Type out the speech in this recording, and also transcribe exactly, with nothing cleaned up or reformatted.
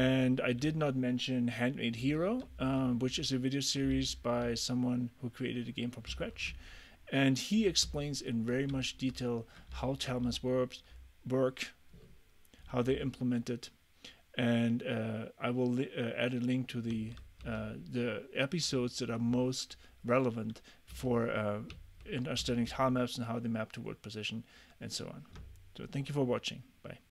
And I did not mention Handmade Hero, um, which is a video series by someone who created a game from scratch. And he explains in very much detail how Talmas works, work, how they implement it. And uh, I will uh, add a link to the, uh, the episodes that are most relevant for uh, understanding tile maps and how they map to word position and so on. So thank you for watching. Bye.